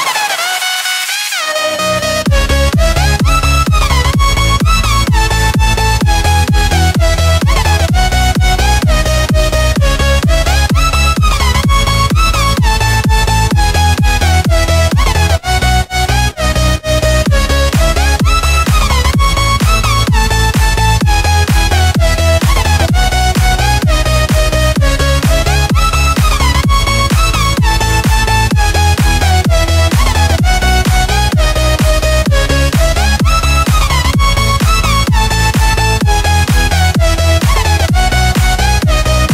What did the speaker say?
(no speech)